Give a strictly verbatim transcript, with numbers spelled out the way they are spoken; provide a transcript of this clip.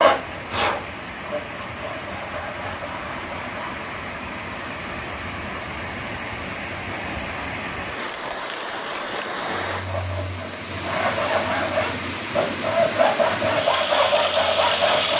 (no speech)